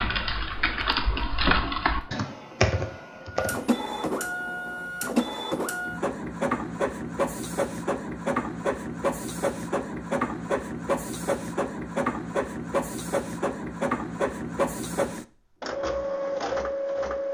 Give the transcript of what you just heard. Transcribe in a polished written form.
(no speech)